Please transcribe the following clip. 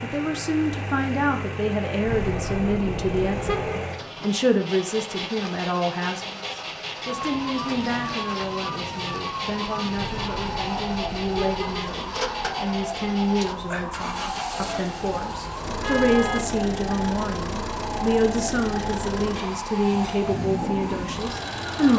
But they were soon to find out that they had erred in submitting to the Exile, and should have resisted him at all hazards. Justinian came back in a relentless mood, bent on nothing but revenging his mutilated Mary, and these 10 years of exile, up then forced, to raise the siege of Amorium. Leo disowned his allegiance to the incapable Theodosius, and